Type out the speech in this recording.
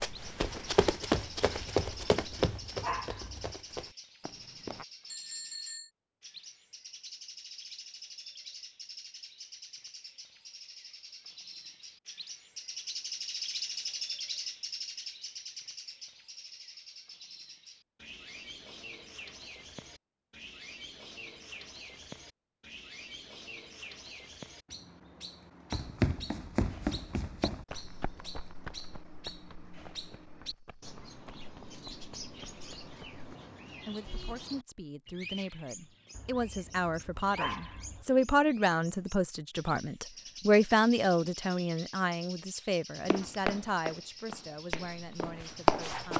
And with proportionate speed through the neighborhood. It was his hour for pottering, so he pottered round to the postage department, where he found the old Etonian eyeing with disfavour a new satin tie which Bristow was wearing that morning for the first time.